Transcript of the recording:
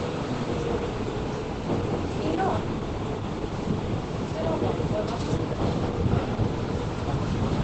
(no speech)